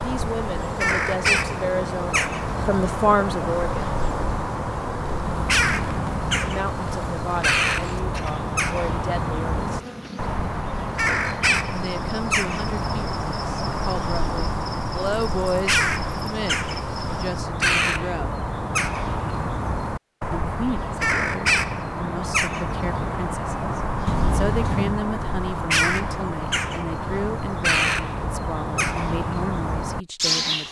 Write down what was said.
These women from the deserts of Arizona, from the farms of Oregon, the mountains of Nevada and Utah were in deadly earnest. When they had come to 100 feet from us, they called roughly, "Hello, boys. Come in. Just in time to grow." "The queen," said the others, "and most of the careful princesses." And so they crammed them with honey from morning till night, and they grew and grew and squabbled and made more noise each day than the